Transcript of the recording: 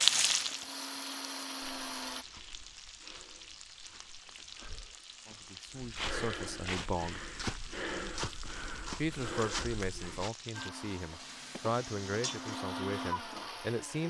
Smooth surface of a bog. Petersburg Freemasons all came to see him, tried to ingratiate themselves with him, and it seemed